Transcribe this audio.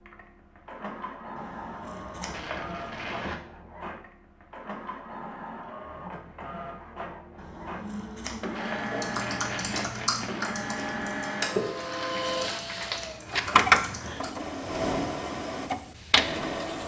(no speech)